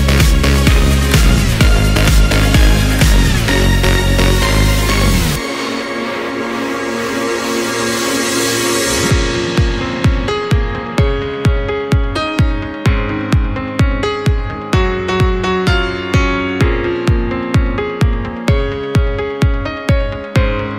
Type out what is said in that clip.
(no speech)